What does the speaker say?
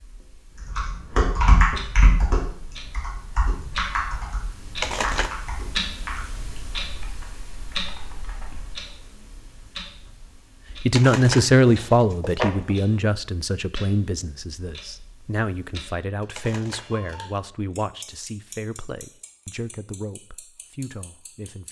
It did not necessarily follow that he would be unjust in such a plain business as this. Now you can fight it out fair and square, whilst we watch to see fair play. Jerk at the rope, futile if inferior.